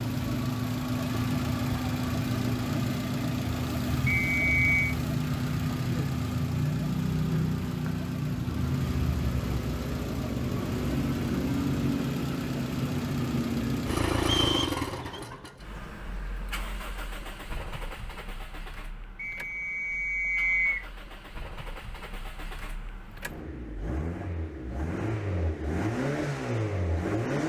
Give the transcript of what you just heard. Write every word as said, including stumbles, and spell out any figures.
(no speech)